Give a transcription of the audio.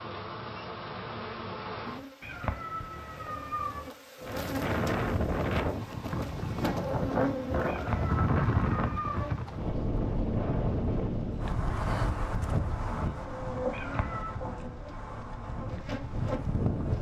(no speech)